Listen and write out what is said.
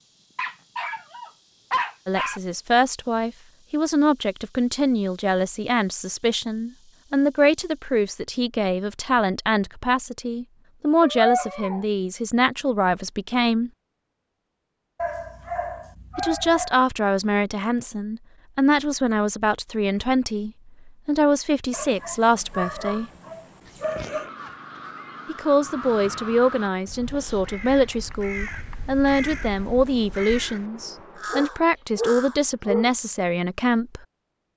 Alexis's first wife, he was an object of continual jealousy and suspicion, and the greater the proofs that he gave of talent and capacity, the more jealous of him these, his natural rivals, became. It was just after I was married to Hansen, and that was when I was about 23, and I was 56 last birthday. He caused the boys to be organised into a sort of military school, and learned with them all the evolutions, and practised all the discipline necessary in a camp.